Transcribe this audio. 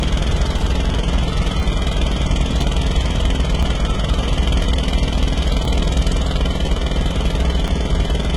(no speech)